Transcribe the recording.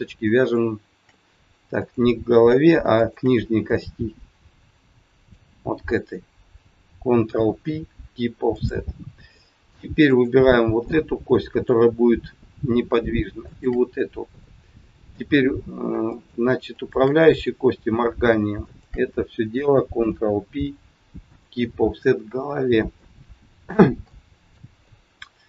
вяжем так не к голове, а к нижней кости. Вот к этой. Ctrl-P, Keep Offset. Теперь выбираем вот эту кость, которая будет неподвижна, и вот эту. Теперь, значит, управляющие кости морганием. Это все дело Ctrl-P, Keep Offset к голове.